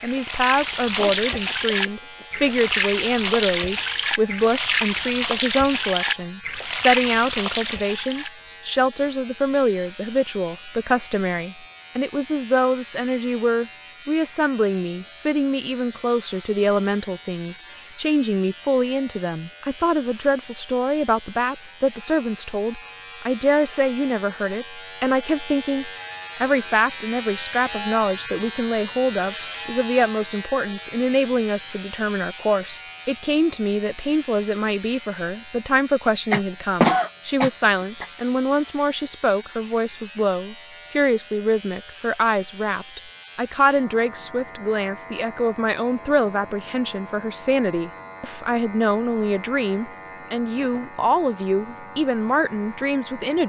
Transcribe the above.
and these paths are bordered and screened, figuratively and literally, with bush and trees of his own selection, setting out in cultivation shelters of the familiar, the habitual, the customary, and it was as though this energy were reassembling me, fitting me even closer to the elemental things, changing me fully into them. I thought of a dreadful story about the bats that the servants told. I dare say you never heard it, and I kept thinking, every fact and every scrap of knowledge that we can lay hold of is of the utmost importance in enabling us to determine our course. It came to me that, painful as it might be for her, the time for questioning had come. She was silent, and when once more she spoke, her voice was low, curiously rhythmic, her eyes rapt. I caught in Drake's swift glance the echo of my own thrill of apprehension for her sanity. If I had known only a dream, and you, all of you, even Martin, dreams within a